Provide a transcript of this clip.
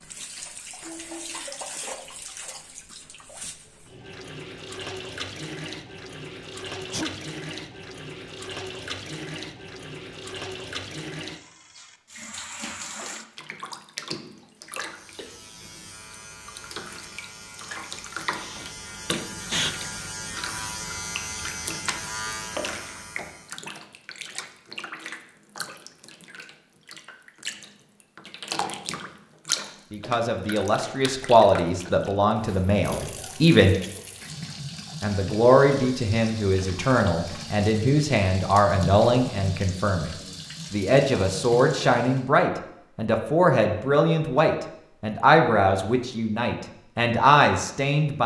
Because of the illustrious qualities that belong to the male, even, and the glory be to him who is eternal, and in whose hand are annulling and confirming, the edge of a sword shining bright, and a forehead brilliant white, and eyebrows which unite, and eyes stained by